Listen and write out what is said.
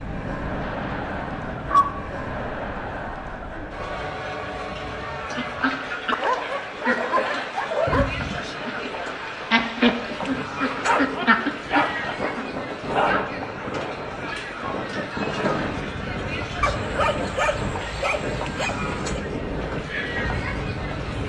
(no speech)